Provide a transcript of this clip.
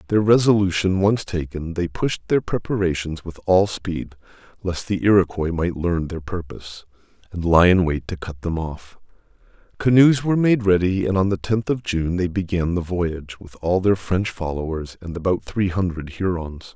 Their resolution once taken, they pushed their preparations with all speed, lest the Iroquois might learn their purpose, and lie in wait to cut them off. Canoes were made ready, and on the 10th of June they began the voyage, with all their French followers and about 300 Hurons.